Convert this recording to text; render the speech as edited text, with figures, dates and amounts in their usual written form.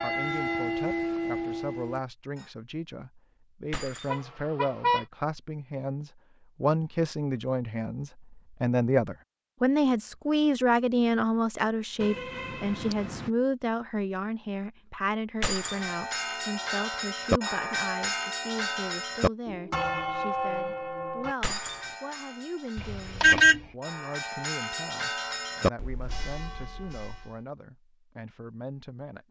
Our Indian quartet, after several last drinks of chicha, bade their friends farewell by clasping hands, one kissing the joined hands, and then the other. When they had squeezed Raggedy Ann almost out of shape, and she had smoothed out her yarn hair and patted her apron out, and felt her shoe-button eyes to see if they were still there, she said, "Well, what have you been doing?" One large canoe in town, and that we must send to Suno for another, and for men to man it.